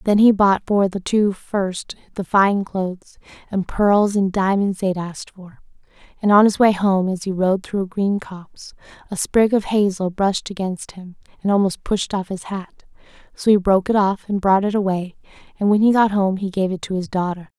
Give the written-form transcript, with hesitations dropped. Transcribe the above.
Then he bought for the 2 first the fine clothes and pearls and diamonds they'd asked for. And on his way home, as he rode through a green copse, a sprig of hazel brushed against him and almost pushed off his hat. So he broke it off and brought it away, and when he got home he gave it to his daughter.